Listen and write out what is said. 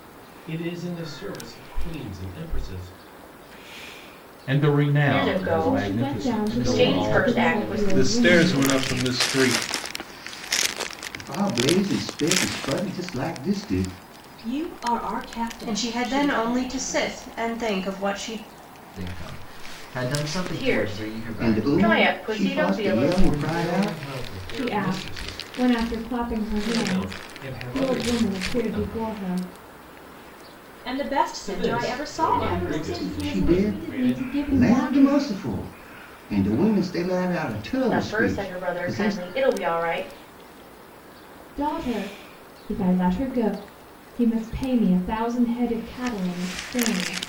It is in the service of queens and empresses. And the renown is magnificent. Jane's first act was the stairs went up from this street. Our blaze is spick and sputty just like this did. You are our captain. And she had then only to sit and think of what she had done something towards bringing her back. Dry up, pussy, don't be a little she asked, when after clapping her hands, the old woman appeared before her. And the best cinder I ever saw. She did. Land the merciful. And the women stay lying out of tubs. Now first said her brother kindly, it'll be all right. Daughter, if I let her go, you must pay me 1,000 head of cattle in exchange.